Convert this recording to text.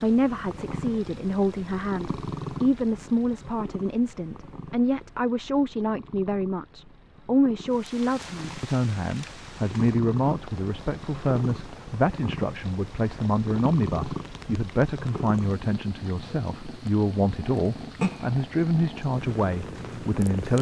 I never had succeeded in holding her hand, even the smallest part of an instant, and yet I was sure she liked me very much, almost sure she loved me. His own hand had merely remarked with a respectful firmness, "That instruction would place them under an omnibus. You had better confine your attention to yourself. You will want it all," and has driven his charge away with an intelligent